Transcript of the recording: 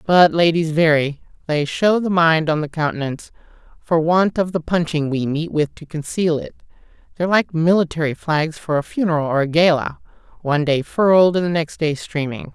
But ladies vary. They show the mind on the countenance, for want of the punching we meet with to conceal it. They're like military flags for a funeral or a gala, one day furled and the next day streaming.